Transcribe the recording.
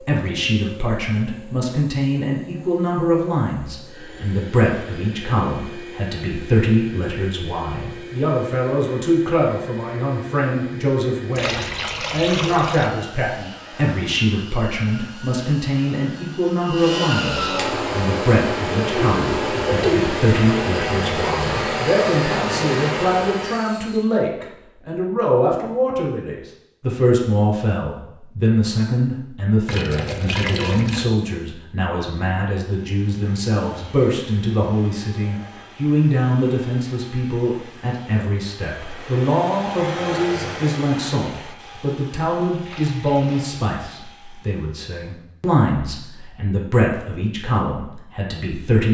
Every sheet of parchment must contain an equal number of lines, and the breadth of each column had to be 30 letters wide. The other fellows were too clever for my young friend Joseph Webb, and knocked out his patent. Every sheet of parchment must contain an equal number of lines, and the breadth of each column had to be 30 letters wide. Beck and Patsy planned a tramp to the lake and a row after water lilies. The first wall fell, then the second and the third, until the Roman soldiers, now as mad as the Jews themselves, burst into the holy city, hewing down the defenseless people at every step. The law of Moses is like salt, but the Talmud is balmy spice, they would say. Lines, and the breadth of each column had to be 30